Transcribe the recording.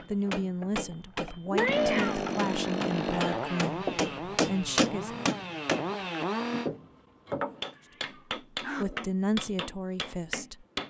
The Nubian listened, with white teeth flashing in a broad grin, and shook his head with denunciatory fist.